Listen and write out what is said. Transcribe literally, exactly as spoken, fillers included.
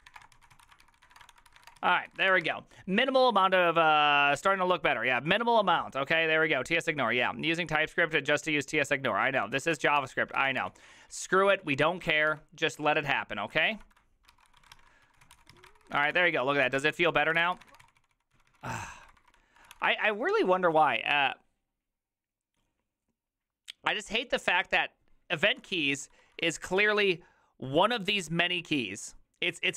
All right, there we go. Minimal amount of, uh, starting to look better. Yeah, minimal amount. Okay, there we go. T S ignore. Yeah, I'm using TypeScript just to use T S ignore. I know. This is JavaScript. I know. Screw it. We don't care. Just let it happen, okay? All right, there you go. Look at that. Does it feel better now? Uh, I, I really wonder why. Uh, I just hate the fact that event keys is clearly one of these many keys. It's it's